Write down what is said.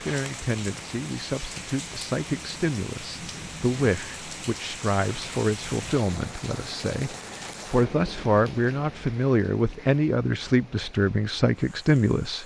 reactionary tendency, we substitute the psychic stimulus, the wish, which strives for its fulfillment, let us say, for thus far we are not familiar with any other sleep-disturbing psychic stimulus.